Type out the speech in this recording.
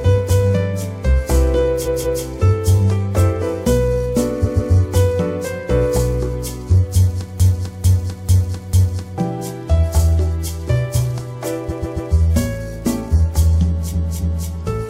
(no speech)